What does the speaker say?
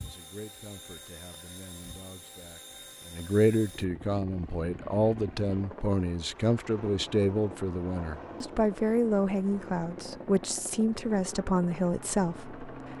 It's a great comfort to have the men and dogs back, and a greater to contemplate all the 10 ponies comfortably stabled for the winter. By very low hanging clouds, which seemed to rest upon the hill itself.